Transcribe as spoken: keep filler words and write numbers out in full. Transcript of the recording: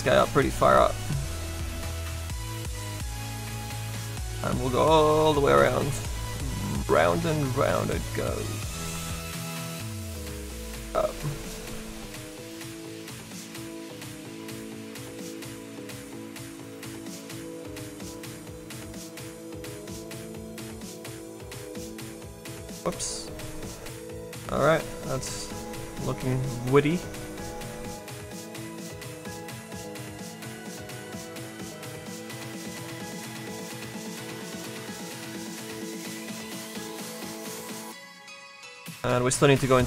guy up pretty far up. And we'll go all the way around. Round and round it goes. Up. Whoops. Alright, that's looking witty. And we still need to go into